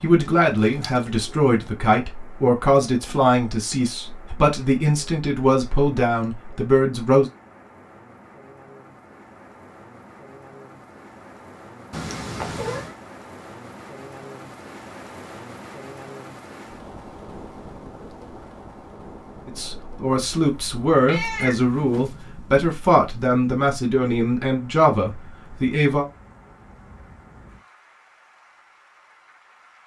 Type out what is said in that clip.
He would gladly have destroyed the kite, or caused its flying to cease, but the instant it was pulled down, the birds rose. Or sloops were, as a rule, better fought than the Macedonian and Java. The Ava